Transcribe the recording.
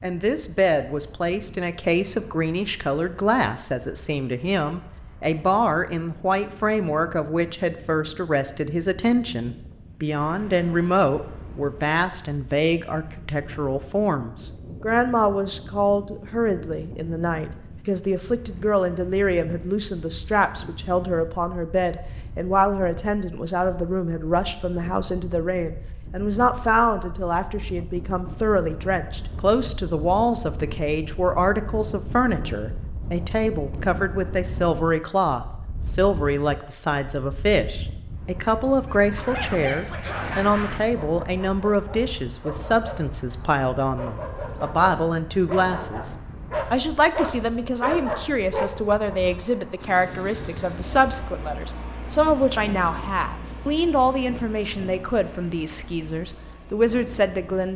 and this bed was placed in a case of greenish-colored glass, as it seemed to him, a bar in the white framework of which had first arrested his attention. Beyond and remote were vast and vague architectural forms. Grandma was called hurriedly in the night, because the afflicted girl in delirium had loosened the straps which held her upon her bed, and while her attendant was out of the room had rushed from the house into the rain, and was not found until after she had become thoroughly drenched. Close to the walls of the cage were articles of furniture, a table covered with a silvery cloth, silvery like the sides of a fish, a couple of graceful chairs, and on the table a number of dishes with substances piled on them, a bottle and 2 glasses. I should like to see them because I am curious as to whether they exhibit the characteristics of the subsequent letters, some of which I now have. Gleaned all the information they could from these skeezers, the wizard said to Glinda.